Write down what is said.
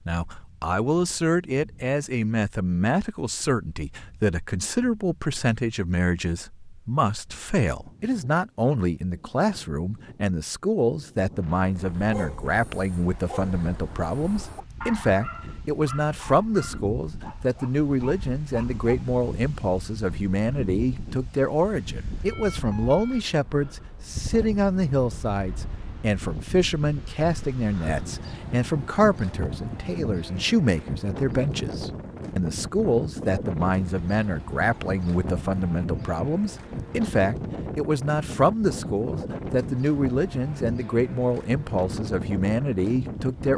Now, I will assert it as a mathematical certainty that a considerable percentage of marriages must fail. It is not only in the classroom and the schools that the minds of men are grappling with the fundamental problems. In fact, it was not from the schools that the new religions and the great moral impulses of humanity took their origin. It was from lonely shepherds sitting on the hillsides, and from fishermen casting their nets, and from carpenters and tailors and shoemakers at their benches. In the schools that the minds of men are grappling with the fundamental problems. In fact, it was not from the schools that the new religions and the great moral impulses of humanity took their